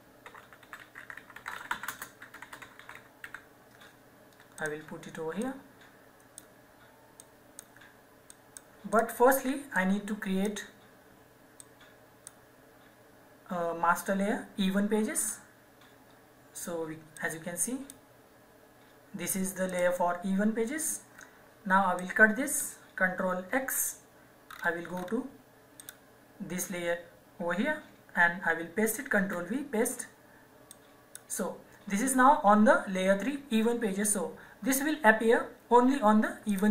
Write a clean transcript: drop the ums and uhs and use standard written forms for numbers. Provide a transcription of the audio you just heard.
I will put it over here. But firstly I need to create a master layer, even pages. So as you can see, this is the layer for even pages. Now I will cut this, Ctrl X, I will go to this layer over here and I will paste it, Ctrl V, paste. So this is now on the layer 3 even pages. So this will appear only on the even